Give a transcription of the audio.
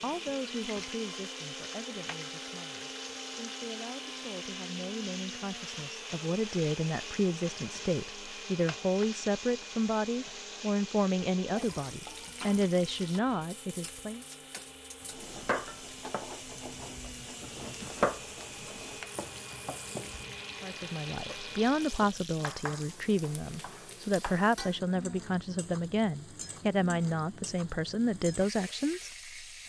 All those who hold pre-existence are evidently dismayed, since they allow the soul to have no remaining consciousness of what it did in that pre-existent state, either wholly separate from body or informing any other body, and if they should not, it is plain. Parts of my life, beyond the possibility of retrieving them, so that perhaps I shall never be conscious of them again. Yet am I not the same person that did those actions?